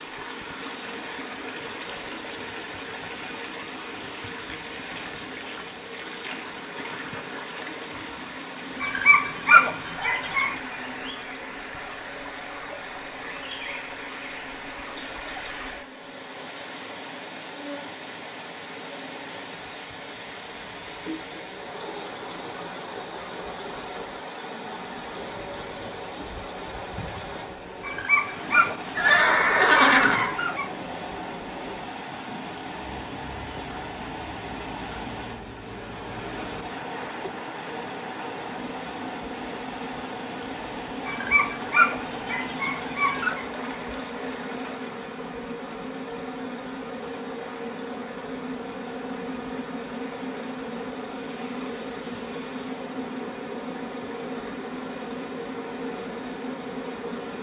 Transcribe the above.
(no speech)